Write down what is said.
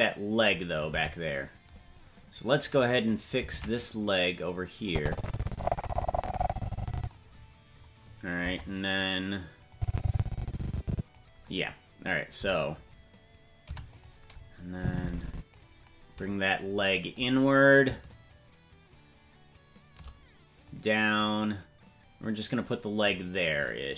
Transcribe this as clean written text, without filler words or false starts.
that leg, though, back there. So let's go ahead and fix this leg over here. Alright, and then... yeah. Alright, so... and then... bring that leg inward. Down. We're just going to put the leg there-ish.